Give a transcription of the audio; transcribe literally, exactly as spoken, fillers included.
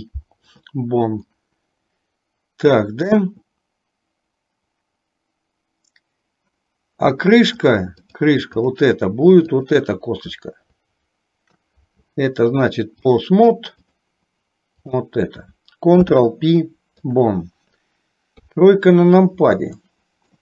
Бон. Так, да? А крышка, крышка, вот это, будет вот эта косточка. Это значит постмод. Вот это. контрол пи бон. Тройка на нампаде.